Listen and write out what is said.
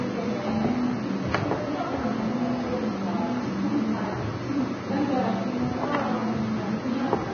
(no speech)